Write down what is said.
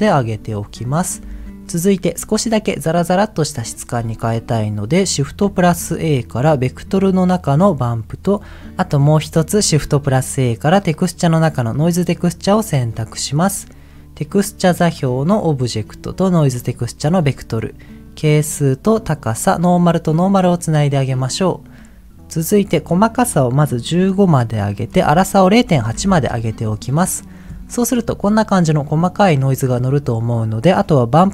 で上げておきます。続いて少しだけザラザラっとした質感に変えたいので、シフトプラス A からベクトルの中のバンプと、あともう一つシフトプラス A からテクスチャの中のノイズテクスチャを選択します。テクスチャ座標のオブジェクトとノイズテクスチャのベクトル、係数と高さ、ノーマルとノーマルをつないであげましょう。続いて細かさをまず15まで上げて、粗さを 0.8 まで上げておきます。そうするとこんな感じの細かいノイズが乗ると思うので、あとはバン